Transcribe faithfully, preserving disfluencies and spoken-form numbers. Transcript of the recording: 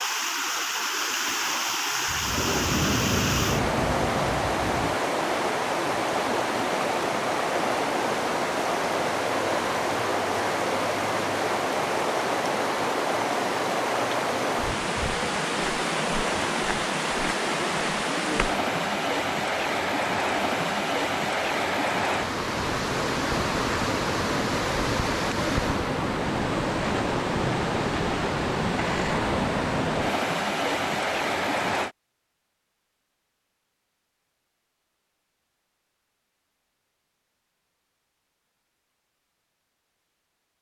(no speech)